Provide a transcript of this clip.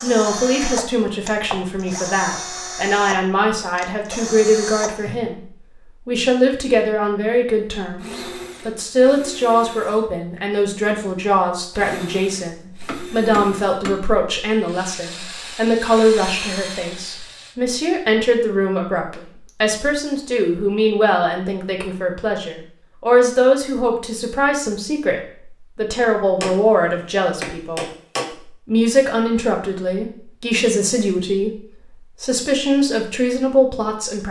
No, Philippe has too much affection for me for that, and I, on my side, have too great a regard for him. We shall live together on very good terms, but still its jaws were open, and those dreadful jaws threatened Jason. Madame felt the reproach and the lesson, and the color rushed to her face. Monsieur entered the room abruptly, as persons do who mean well and think they confer pleasure, or as those who hope to surprise some secret, the terrible reward of jealous people. Music uninterruptedly, Guiche's assiduity, suspicions of treasonable plots and